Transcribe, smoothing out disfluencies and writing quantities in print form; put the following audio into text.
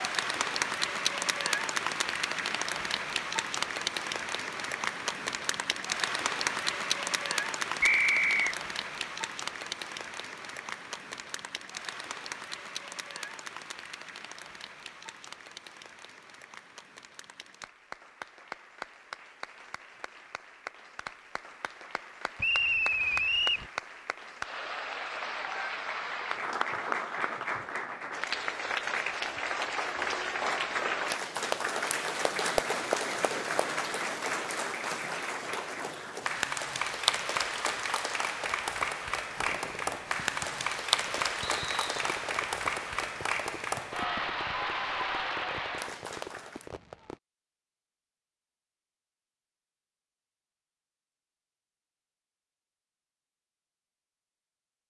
(no speech)